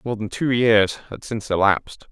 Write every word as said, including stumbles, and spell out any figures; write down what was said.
More than two years had since elapsed.